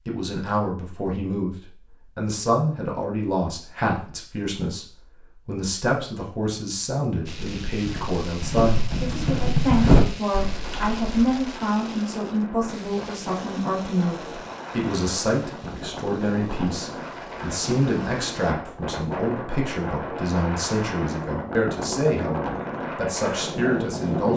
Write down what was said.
It was an hour before he moved, and the sun had already lost half its fierceness, when the steps of the horses sounded in the paved court outside. "This is what I came here for. I have never found him so impossible to soften or to move." It was a sight of extraordinary peace. It seemed an extract from some old picture book designed centuries ago. Fair to say, however, that such spiritus indulgence